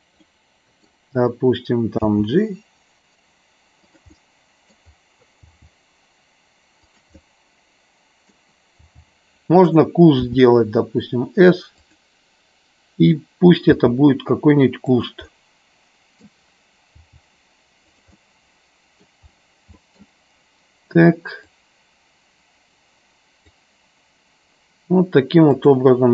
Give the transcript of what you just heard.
Допустим, там G. Можно куст сделать, допустим, S. И пусть это будет какой-нибудь куст. Так. Вот таким вот образом